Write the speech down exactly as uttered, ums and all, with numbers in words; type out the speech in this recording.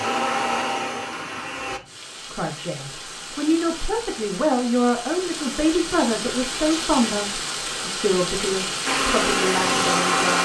cried Jane, when you know perfectly well you're our own little baby brother that we're so fond of, observed the girl, putting the lamp down.